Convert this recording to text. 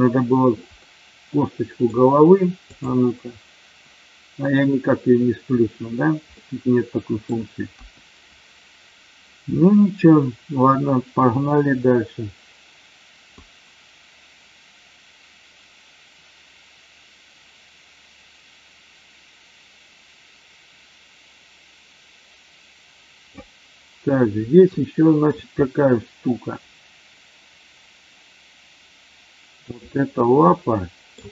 Надо было косточку головы. А ну-ка. А я никак ее не сплюснул, да? Тут нет такой функции. Ну ничего. Ладно, погнали дальше. Так, здесь еще, значит, какая штука. Вот эта лапа.